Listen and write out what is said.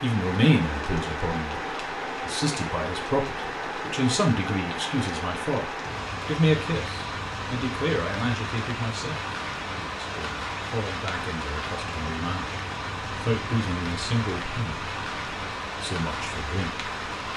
Even Romania improves upon me, assisted by his property, which in some degree excuses my folly. Give me a kiss. I declare I am agitated myself, falling back into her customary manner, without losing me a single penny. So much for drink.